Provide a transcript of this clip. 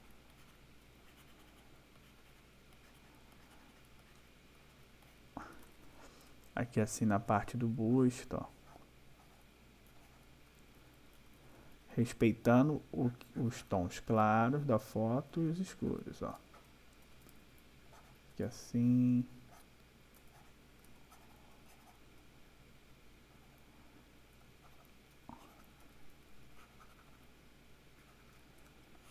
Aqui assim na parte do busto, ó. Respeitando os tons claros da foto e os escuros, ó. Aqui assim.